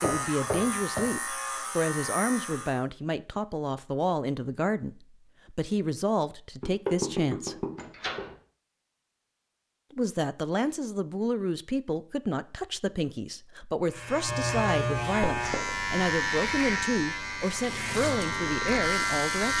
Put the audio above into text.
It would be a dangerous leap, for as his arms were bound, he might topple off the wall into the garden. But he resolved to take this chance. It was that the lances of the Boolaroo's people could not touch the Pinkies, but were thrust aside with violence, and either broken in two or sent hurling through the air in all directions.